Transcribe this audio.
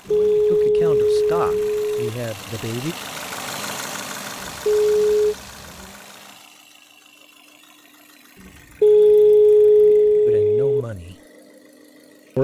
When we took account of stock, we had the baby. But no money.